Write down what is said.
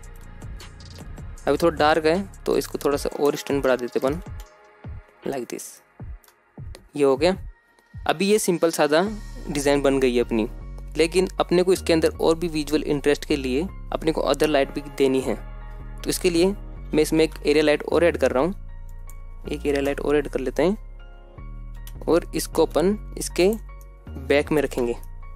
अभी थोड़ा डार्क है तो इसको थोड़ा सा और स्ट्रेंथ बढ़ा देते अपन, लाइक दिस। ये हो गया। अभी ये सिंपल सादा डिज़ाइन बन गई है अपनी, लेकिन अपने को इसके अंदर और भी विजुअल इंटरेस्ट के लिए अपने को अदर लाइट भी देनी है। तो इसके लिए मैं इसमें एक एरिया लाइट और ऐड कर रहा हूँ, एक एरिया लाइट और ऐड कर लेते हैं और इसको अपन इसके बैक में रखेंगे।